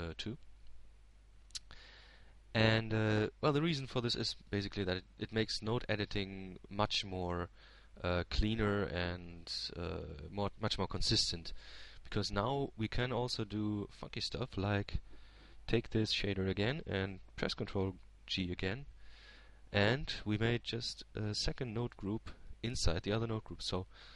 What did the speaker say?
2. And well, the reason for this is basically that it makes node editing much more cleaner and much more consistent, because now we can also do funky stuff like take this shader again and press Ctrl G again, and we made just a second node group inside the other node group. So